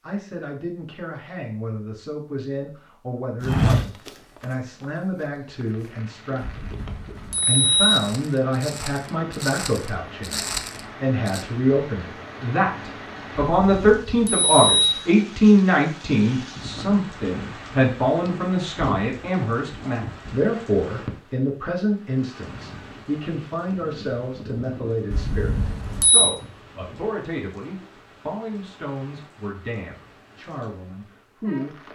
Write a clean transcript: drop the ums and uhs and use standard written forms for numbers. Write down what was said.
I said I didn't care a hang whether the soap was in or whether it wasn't, and I slammed the bag to and strapped it, and found that I had packed my tobacco pouch in it, and had to reopen it. That, upon the 13th of August, 1819, something had fallen from the sky at Amherst, Mass. Therefore, in the present instance, we confined ourselves to methylated spirit. So, authoritatively, falling stones were damned. Charwoman, who